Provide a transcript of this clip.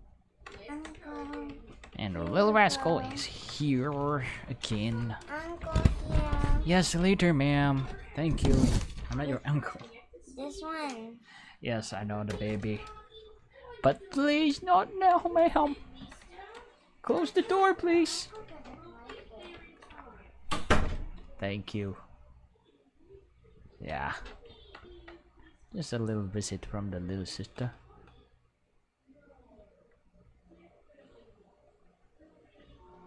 And our little rascal is here again. Uncle here. Yes, later, ma'am. Thank you. I'm not your uncle. This one. Yes, I know the baby. But please not now, ma'am. Close the door, please. Thank you. Yeah. Just a little visit from the little sister.